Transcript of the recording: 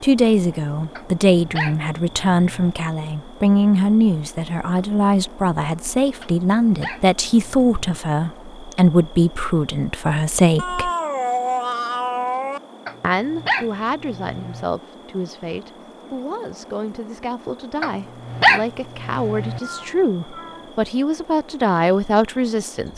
2 days ago, the Daydream had returned from Calais, bringing her news that her idolized brother had safely landed, that he thought of her and would be prudent for her sake. Anne, who had resigned himself to his fate, who was going to the scaffold to die. Like a coward, it is true, but he was about to die without resistance,